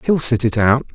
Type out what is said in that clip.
He'll sit it out.